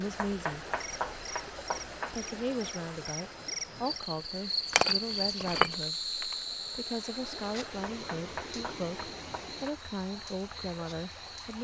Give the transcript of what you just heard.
Miss Maisie. But the neighbors round about all called her Little Red Riding Hood, because of her scarlet lining hood and cloak that her kind old grandmother had